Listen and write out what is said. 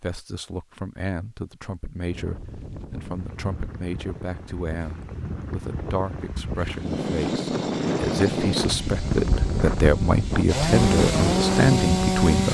Festus looked from Anne to the trumpet major, and from the trumpet major back to Anne, with a dark expression of face, as if he suspected that there might be a tender understanding between them.